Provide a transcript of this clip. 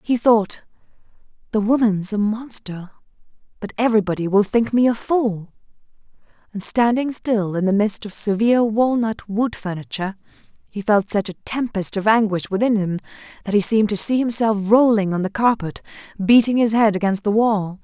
He thought, "The woman's a monster, but everybody will think me a fool." And standing still in the midst of severe walnut wood furniture, he felt such a tempest of anguish within him that he seemed to see himself rolling on the carpet, beating his head against the wall.